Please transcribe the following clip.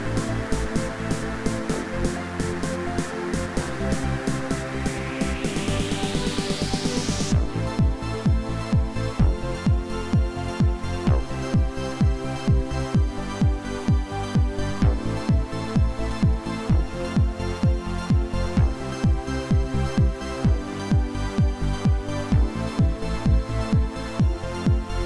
(no speech)